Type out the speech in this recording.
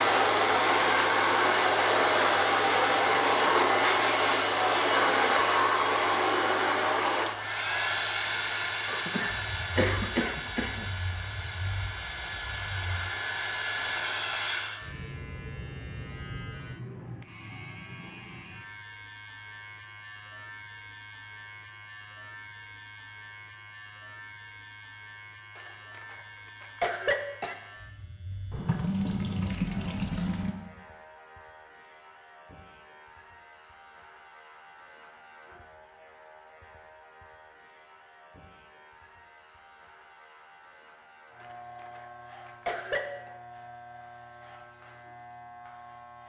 (no speech)